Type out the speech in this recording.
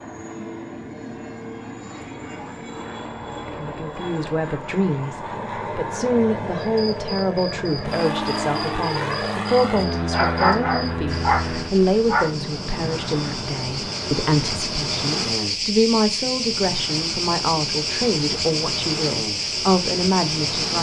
A confused web of dreams, but soon the whole terrible truth urged itself upon him. The 4 Boltons were falling on their feet, and lay with those who had perished in that day, with anticipation, to be my sole digression from my art or trade, or what you will, of an imaginative writer.